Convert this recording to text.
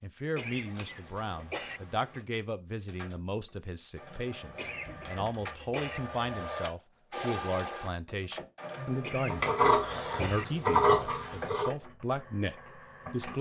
In fear of meeting Mr. Brown, the doctor gave up visiting the most of his sick patients and almost wholly confined himself to his large plantation. In the dining room, on our TV, a soft black net displays